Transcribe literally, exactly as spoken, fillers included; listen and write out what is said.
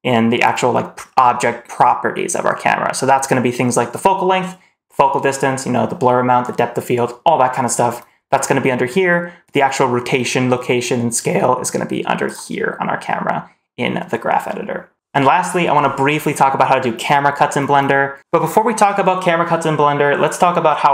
in the actual like object properties of our camera. So that's going to be things like the focal length, focal distance, you know, the blur amount, the depth of field, all that kind of stuff. That's going to be under here. The actual rotation, location, and scale is going to be under here on our camera in the graph editor. And lastly, I want to briefly talk about how to do camera cuts in Blender. But before we talk about camera cuts in Blender, let's talk about how